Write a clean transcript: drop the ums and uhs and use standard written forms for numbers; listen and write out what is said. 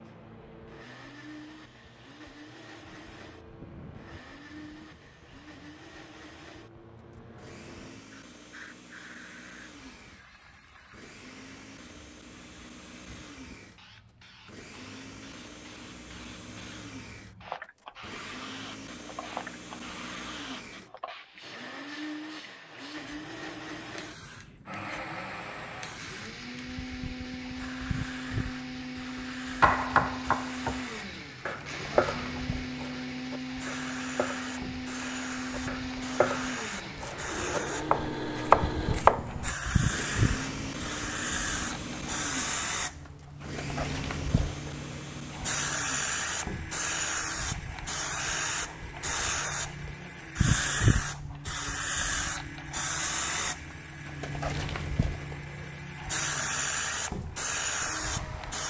(no speech)